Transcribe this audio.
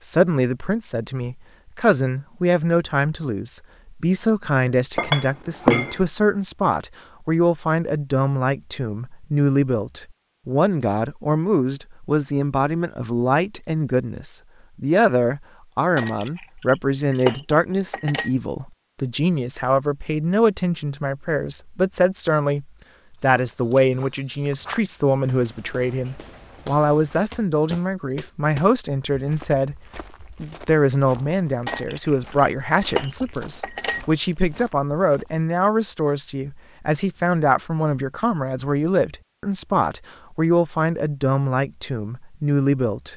Suddenly the prince said to me, "Cousin, we have no time to lose. Be so kind as to conduct this lady to a certain spot where you will find a dome-like tomb, newly built. One god, Ormuzd, was the embodiment of light and goodness. The other, Ahriman, represented darkness and evil." The genius, however, paid no attention to my prayers, but said sternly, "That is the way in which a genius treats the woman who has betrayed him." While I was thus indulging my grief, my host entered and said, "There is an old man downstairs who has brought your hatchet and slippers, which he picked up on the road, and now restores to you, as he found out from one of your comrades where you lived, a certain spot where you will find a dome-like tomb, newly built."